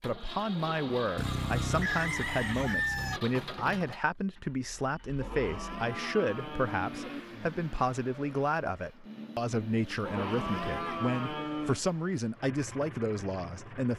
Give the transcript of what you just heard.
But upon my word, I sometimes have had moments when if I had happened to be slapped in the face, I should, perhaps, have been positively glad of it. Laws of nature and arithmetic, when, for some reason, I dislike those laws, and the